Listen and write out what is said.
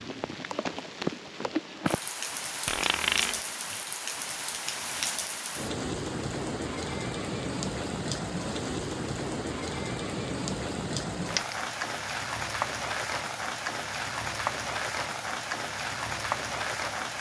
(no speech)